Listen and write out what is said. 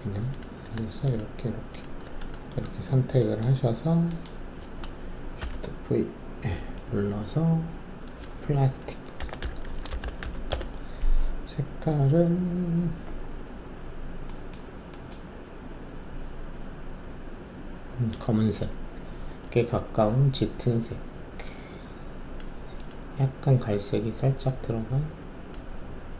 그냥 그래서 이렇게 선택을 하셔서 Shift V 눌러서 플라스틱 색깔은 검은색에 가까운 짙은 색, 약간 갈색이 살짝 들어간